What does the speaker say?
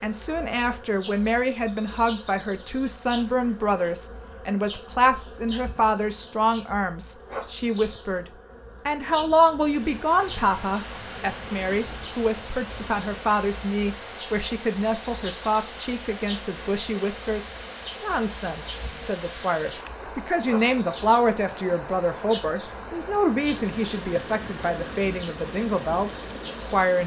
And soon after, when Mary had been hugged by her 2 sunburned brothers and was clasped in her father's strong arms, she whispered. "And how long will you be gone, papa?" asked Mary, who was perched upon her father's knee, where she could nestle her soft cheek against his bushy whiskers. "Nonsense!" said the Squire. "Because you named the flowers after your brother Hobart, there's no reason he should be affected by the fading of the dingle bells." Squire